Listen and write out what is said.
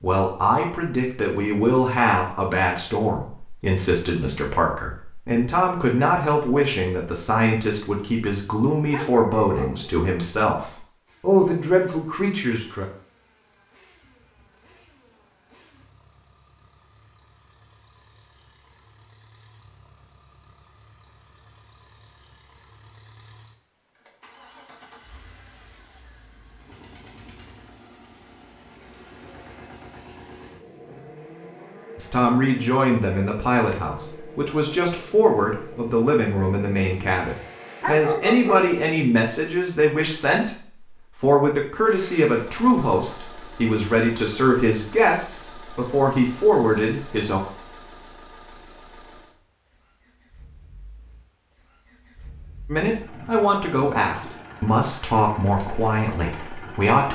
"Well, I predict that we will have a bad storm," insisted Mr. Parker, and Tom could not help wishing that the scientist would keep his gloomy forebodings to himself. "Oh, the dreadful creatures!" cried Tom rejoined them in the pilot house, which was just forward of the living room in the main cabin. "Has anybody any messages they wish sent?" For with the courtesy of a true host, he was ready to serve his guests before he forwarded his own. "Minute, I want to go aft. Must talk more quietly. We ought to